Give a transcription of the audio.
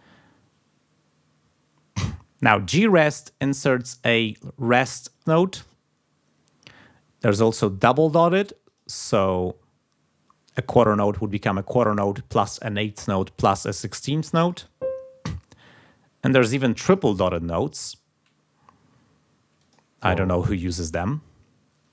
Now grest inserts a rest note. There's also double dotted, so a quarter note would become a quarter note plus an 8th note plus a 16th note. And there's even triple dotted notes. I don't know who uses them.